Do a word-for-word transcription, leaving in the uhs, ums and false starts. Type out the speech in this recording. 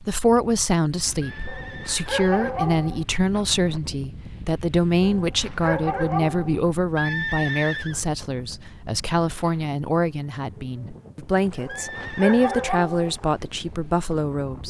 The fort was sound asleep, secure in an eternal certainty that the domain which it guarded would never be overrun by American settlers, as California and Oregon had been. With blankets, many of the travelers bought the cheaper buffalo robes,